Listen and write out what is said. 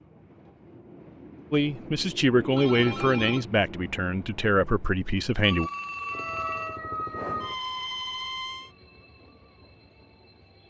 Mrs. Cheever only waited for Annie's back to be turned to tear up her pretty piece of handiwork.